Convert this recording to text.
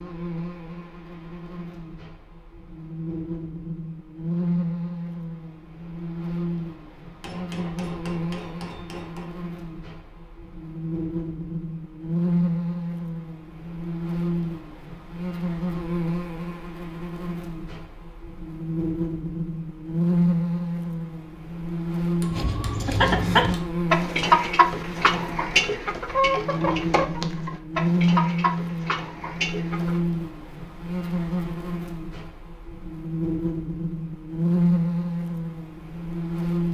(no speech)